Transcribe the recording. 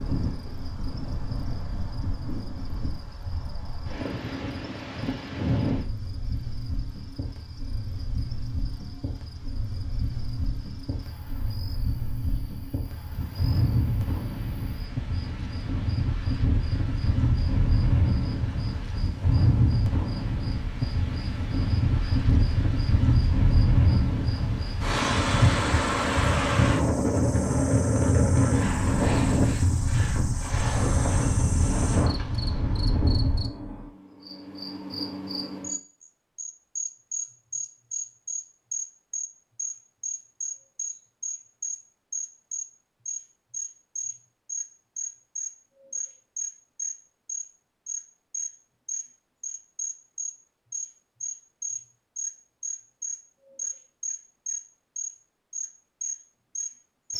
(no speech)